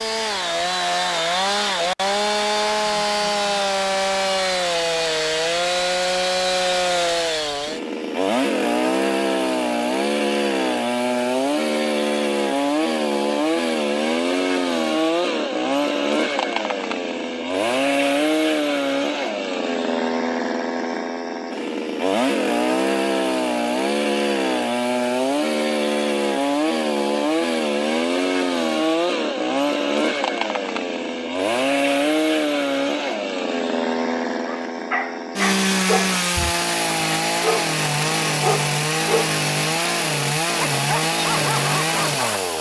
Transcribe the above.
(no speech)